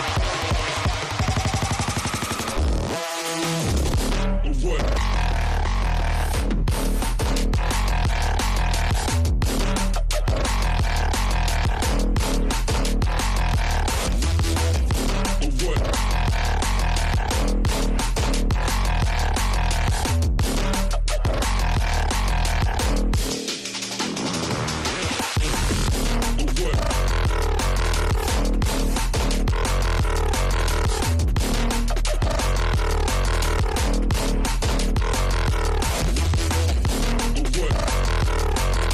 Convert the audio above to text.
(no speech)